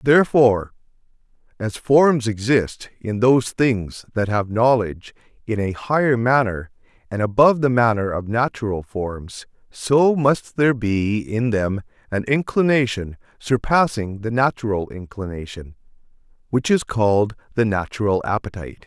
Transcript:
Therefore, as forms exist in those things that have knowledge in a higher manner and above the manner of natural forms, so must there be in them an inclination surpassing the natural inclination, which is called the natural appetite.